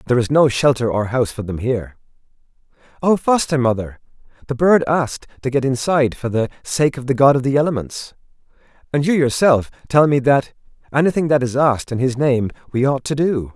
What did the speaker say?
There is no shelter or house for them here." "Oh, foster mother, the bird asked to get inside for the sake of the god of the elements. And you yourself tell me that anything that is asked in his name we ought to do."